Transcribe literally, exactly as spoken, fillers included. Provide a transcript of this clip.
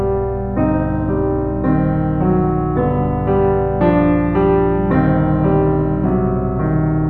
(no speech)